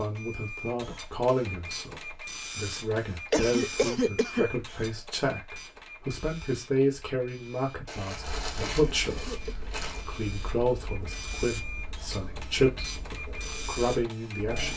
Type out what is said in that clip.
One would have thought of calling him so. This ragged, bare-footed, freckled-faced Jack, who spent his days carrying market tasks at a butcher, cleaning clothes for Mrs. Quinn, selling chips, grubbing in the ashes,